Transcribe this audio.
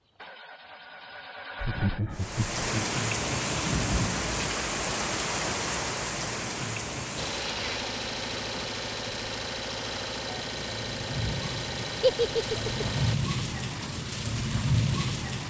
(no speech)